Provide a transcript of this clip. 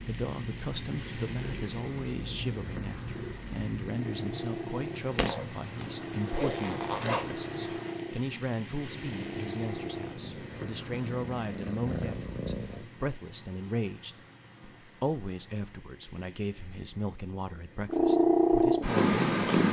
The dog, accustomed to the lad, is always shivering after, and renders himself quite troublesome by his importunate addresses. Ganesh ran full speed to his master's house, where the stranger arrived at a moment afterwards, breathless and enraged. Always afterwards, when I gave him his milk and water at breakfast, would his poor